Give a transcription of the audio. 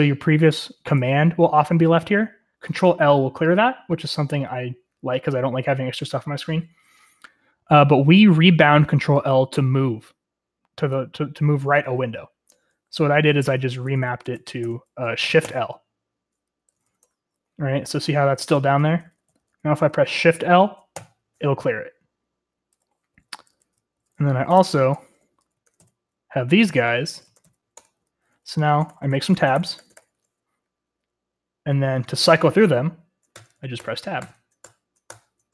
your previous command will often be left here. Control L will clear that, which is something I like because I don't like having extra stuff on my screen. But we rebound Control L to move to move right a window. So what I did is I just remapped it to Shift L. All right, so see how that's still down there? Now if I press Shift L, it'll clear it. And then I also have these guys. So now I make some tabs. And then to cycle through them, I just press Tab.